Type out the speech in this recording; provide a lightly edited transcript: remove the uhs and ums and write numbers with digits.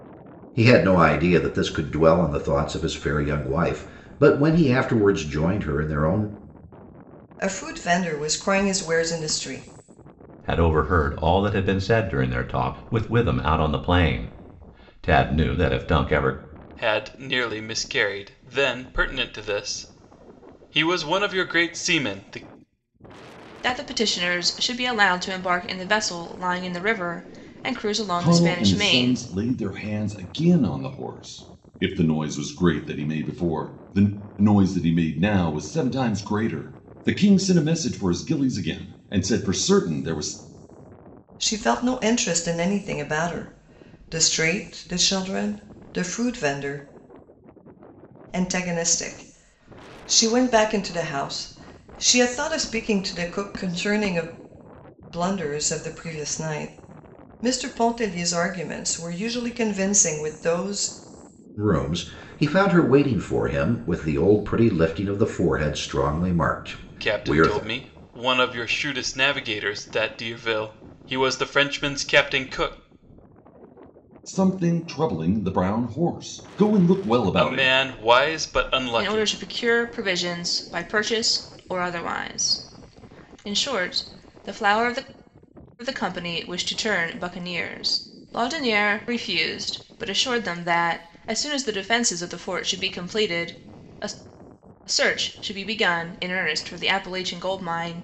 He had no idea that this could dwell in the thoughts of his fair young wife, but when he afterwards joined her in their own... A fruit vendor was crying his wares in the street. Had overheard all that had been said during their talk with Withem out on the plain. Tad knew that if Dunk ever had nearly miscarried, then, pertinent to this, he was one of your great seamen, that the petitioners should be allowed to embark in the vessel lying in the river and cruise along the Spanish Main. And the sons laid their hands again on the horse. If the noise was great that he made before, the noise that he made now was 7 times greater. The king sent a message for his gillies again, and said for certain there was... She felt no interest in anything about her. The street, the children, the fruit vendor. Antagonistic. She went back into the house. She had thought of speaking to the cook concerning of blunders of the previous night. Mr. Pontellier's arguments were usually convincing with those rooms. He found her waiting for him with the old pretty lifting of the forehead strongly marked. Captain told me, one of your shrewdest navigators, that d'Urville. He was the Frenchman's Captain Cook. Something troubling the brown horse. Go and look well about it. A man wise but unlucky. In order to procure provisions by purchase or otherwise. In short, the flower of the company wished to turn buccaneers. Laudonnière refused, but assured them that, as soon as the defenses of the fort should be completed, a search should be begun in earnest for the Appalachian gold mine